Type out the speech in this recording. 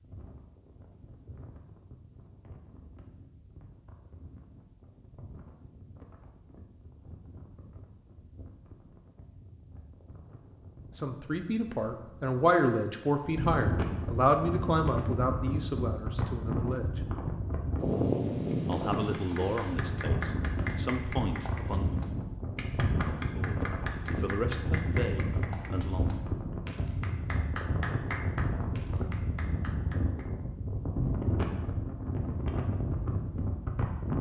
Some 3 feet apart, and a wire ledge 4 feet higher allowed me to climb up without the use of ladders to another ledge. I'll have a little lore on this case, some point upon for the rest of that day and long.